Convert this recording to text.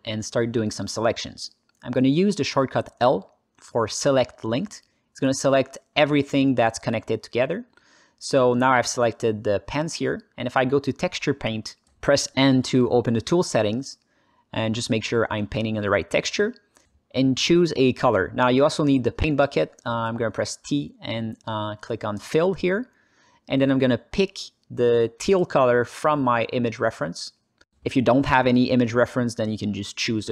and start doing some selections. I'm going to use the shortcut L for select linked. It's going to select everything that's connected together. So now I've selected the pens here, and if I go to texture paint, press N to open the tool settings and just make sure I'm painting on the right texture and choose a color. Now you also need the paint bucket. I'm going to press T and click on fill here. And then I'm going to pick the teal color from my image reference. If you don't have any image reference, then you can just choose